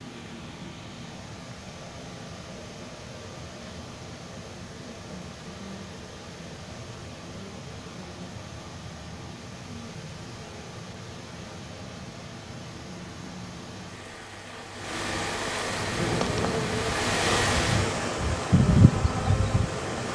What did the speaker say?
(no speech)